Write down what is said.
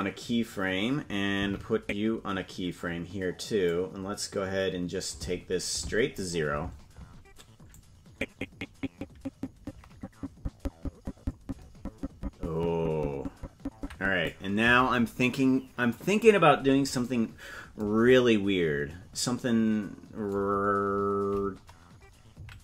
on a keyframe and put you on a keyframe here too. And let's go ahead and just take this straight to 0. Oh. All right. And now I'm thinking about doing something really weird. Something